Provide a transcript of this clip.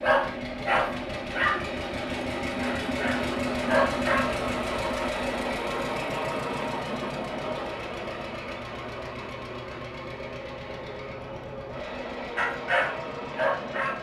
(no speech)